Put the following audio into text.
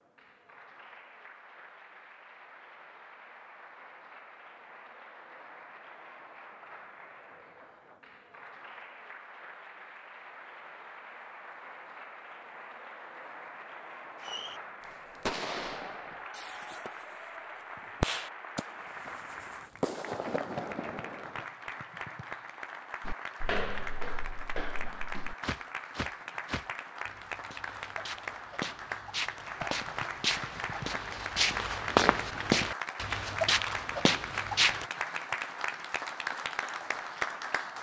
(no speech)